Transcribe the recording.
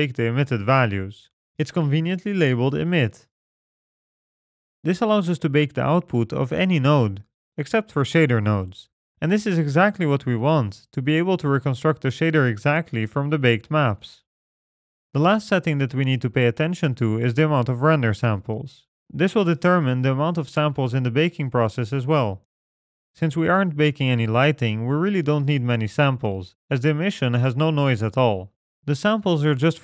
take the emitted values. It's conveniently labeled emit. This allows us to bake the output of any node, except for shader nodes. And this is exactly what we want, to be able to reconstruct the shader exactly from the baked maps. The last setting that we need to pay attention to is the amount of render samples. This will determine the amount of samples in the baking process as well. Since we aren't baking any lighting, we really don't need many samples, as the emission has no noise at all. The samples are just